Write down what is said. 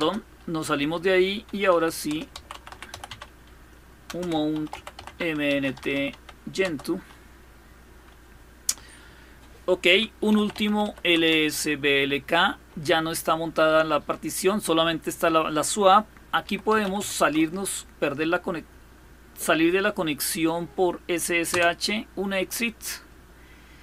Nos salimos de ahí y ahora sí un mount mnt gentoo. Ok, un último lsblk, ya no está montada la partición, solamente está la swap. Aquí podemos salirnos, salir de la conexión por SSH, un exit.